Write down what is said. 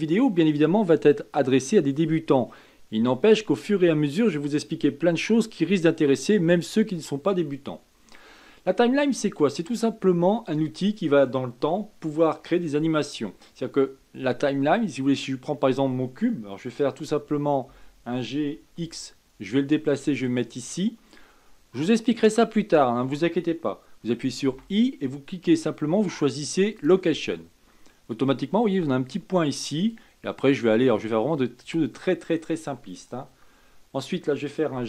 vidéo, bien évidemment, va être adressée à des débutants. Il n'empêche qu'au fur et à mesure, je vais vous expliquer plein de choses qui risquent d'intéresser même ceux qui ne sont pas débutants. La timeline, c'est quoi? C'est tout simplement un outil qui va, dans le temps, pouvoir créer des animations. C'est-à-dire que la timeline, si vous voulez, si je prends par exemple mon cube, alors je vais faire tout simplement un GX, je vais le déplacer, je vais le mettre ici. Je vous expliquerai ça plus tard, ne vous inquiétez pas. Vous appuyez sur I et vous cliquez simplement, vous choisissez Location. Automatiquement, vous voyez, vous avez un petit point ici. Et après, je vais aller, alors je vais faire vraiment des choses de très simplistes. Ensuite, là, je vais faire un